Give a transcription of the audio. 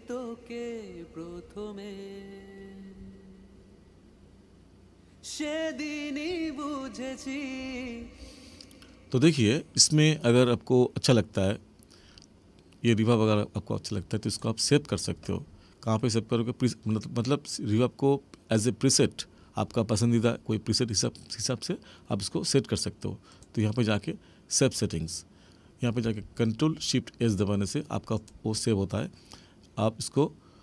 তোকে প্রথমে সেদিনই বুঝেছি। तो देखिए इसमें अगर आपको अच्छा लगता है, ये रिवर्ब अगर आपको अच्छा लगता है तो इसको आप सेव कर सकते हो। कहाँ पे सेव करोगे? मतलब रिवर्ब को एज ए प्रीसेट, आपका पसंदीदा कोई प्रीसेट हिसाब से आप इसको सेट कर सकते हो। तो यहाँ पे जाके सेव सेटिंग्स, यहाँ पे जाके Ctrl Shift S दबाने से आपका वो सेव होता है। आप इसको